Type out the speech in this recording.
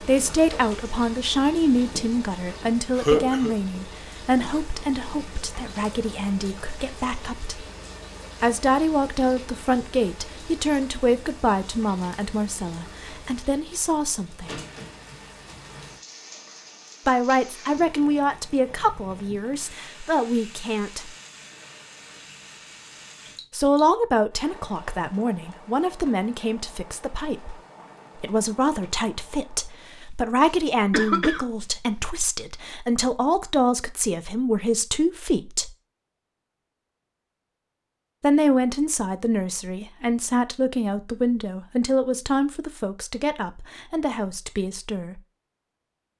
They stayed out upon the shiny new tin gutter until it began raining, and hoped that Raggedy Andy could get back up to them. As Daddy walked out the front gate, he turned to wave goodbye to Mama and Marcella, and then he saw something. By rights, I reckon we ought to be a couple of years, but we can't. So along about 10 o'clock that morning, one of the men came to fix the pipe. It was a rather tight fit, but Raggedy Andy wiggled and twisted until all the dolls could see of him were his 2 feet. Then they went inside the nursery and sat looking out the window until it was time for the folks to get up and the house to be astir.